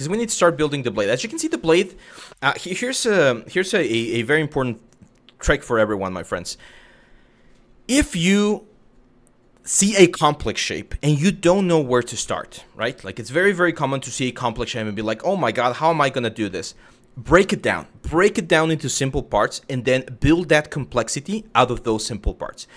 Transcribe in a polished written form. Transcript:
is we need to start building the blade. As you can see, the blade, here's a very important trick for everyone, my friends. If you see a complex shape and you don't know where to start, right? Like, it's very, very common to see a complex shape and be like, oh my God, how am I going to do this? Break it down into simple parts and then build that complexity out of those simple parts.